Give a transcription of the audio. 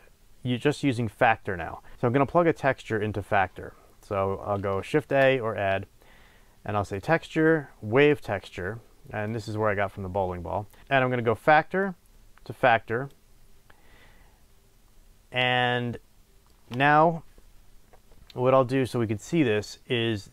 you're just using Factor now. So I'm going to plug a texture into Factor. So I'll go Shift A or Add, and I'll say Texture, Wave Texture, and this is where I got from the bowling ball. And I'm going to go Factor to Factor, and now what I'll do so we can see this is